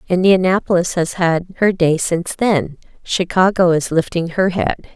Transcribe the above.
Indianapolis has had her day since then. Chicago is lifting her head.